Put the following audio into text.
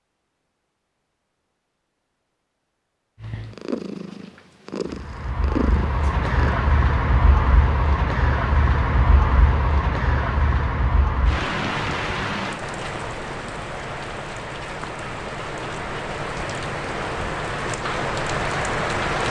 (no speech)